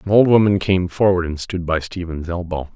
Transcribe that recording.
An old woman came forward and stood by Stephen's elbow.